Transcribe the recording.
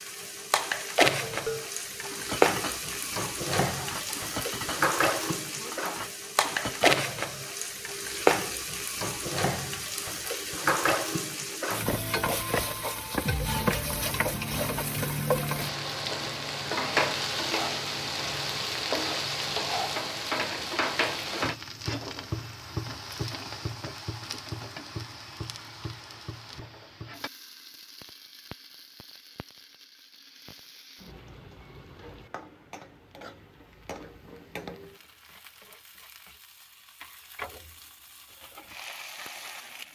(no speech)